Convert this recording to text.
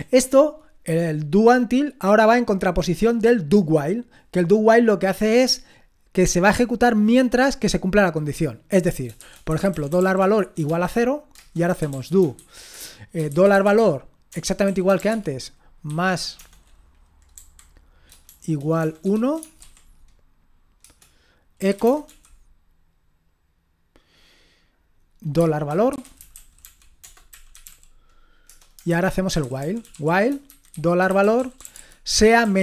Esto, el do until, ahora va en contraposición del do while, que el do while lo que hace es que se va a ejecutar mientras que se cumpla la condición. Es decir, por ejemplo, $valor igual a 0, y ahora hacemos do $valor exactamente igual que antes, más igual 1, echo $valor, y ahora hacemos el while $valor sea